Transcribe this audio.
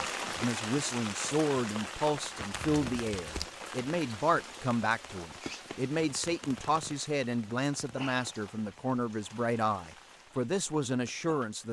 and his whistling soared and pulsed and filled the air. It made Bart come back to him. It made Satan toss his head and glance at the master from the corner of his bright eye, for this was an assurance that